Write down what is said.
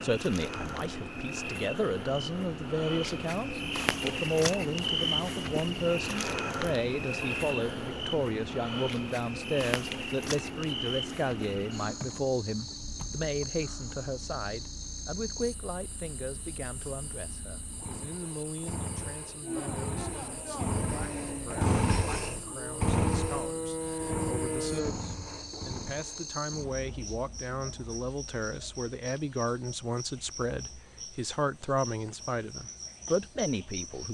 Certainly, I might have pieced together a dozen of the various accounts, put them all into the mouth of one person, prayed as he followed the victorious young woman downstairs that l'esprit de l'escalier might befall him. The maid hastened to her side, and with quick, light fingers began to undress her. Within the mullion and transom windows, you could see the black crowns and scholars over the sills. And to pass the time away, he walked down to the level terrace where the Abbey gardens once had spread, his heart throbbing in spite of him. But many people who